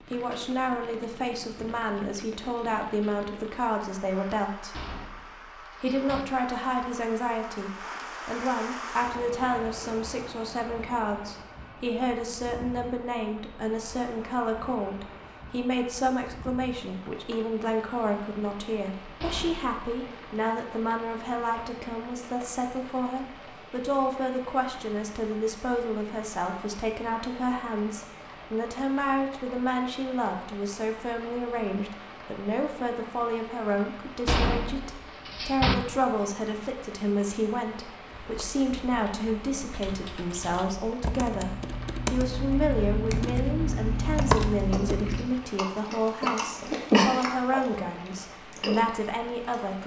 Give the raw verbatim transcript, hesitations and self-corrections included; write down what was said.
He watched narrowly the face of the man as he told out the amount of the cards as they were dealt. He did not try to hide his anxiety, and when, after the telling of some six or seven cards, he heard a certain number named and a certain colour called, he made some exclamation which even Glencora could not hear. Was she happy, now that the manner of her life to come was thus settled for her, that all further question as to the disposal of herself was taken out of her hands, and that her marriage with the man she loved was so firmly arranged that no further folly of her own could disarrange it? Terrible troubles had afflicted him as he went, which seemed now to have dissipated themselves altogether. He was familiar with millions and tens of millions in the committee of the whole house, to follow her own guidance, and that of any other